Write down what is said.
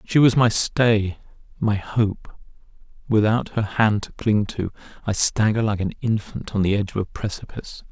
She was my stay, my hope. Without her hand to cling to, I stagger like an infant on the edge of a precipice.